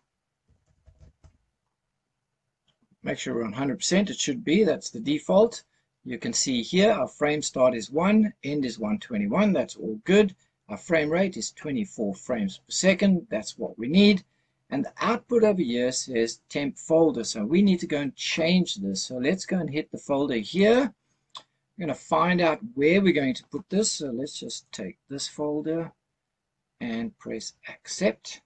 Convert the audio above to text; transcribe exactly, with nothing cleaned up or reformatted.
Make sure we're on one hundred percent. It should be. That's the default. You can see here our frame start is one, end is one twenty-one. That's all good. Our frame rate is twenty-four frames per second. That's what we need. And the output over here says temp folder. So we need to go and change this. So let's go and hit the folder here. We're going to find out where we're going to put this. So let's just take this folder and press accept.